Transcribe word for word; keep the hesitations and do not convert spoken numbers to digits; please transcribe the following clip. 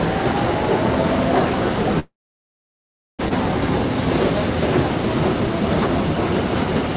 (no speech)